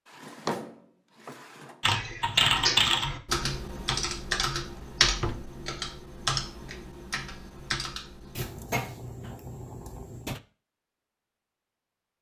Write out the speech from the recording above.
(no speech)